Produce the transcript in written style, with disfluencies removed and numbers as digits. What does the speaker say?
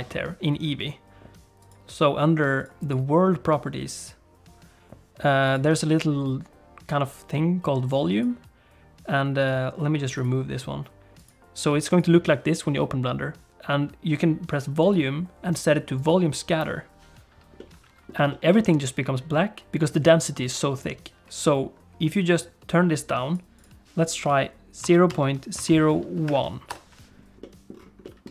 there in Eevee. So under the world properties, there's a little kind of thing called volume. And let me just remove this one. So it's going to look like this when you open Blender. And you can press volume and set it to volume scatter. And everything just becomes black because the density is so thick. So if you just turn this down, let's try 0.01.